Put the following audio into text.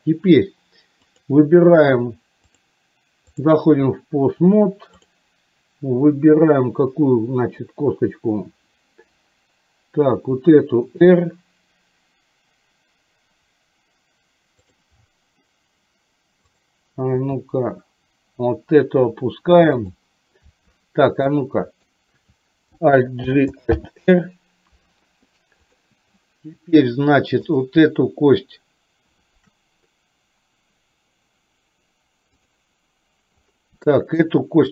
Теперь выбираем, заходим в PostMod, выбираем какую, значит, косточку. Так, вот эту R. А ну-ка, вот эту опускаем. Так, а ну-ка, Alt-G, Alt-R. Теперь, значит, вот эту кость так, эту кость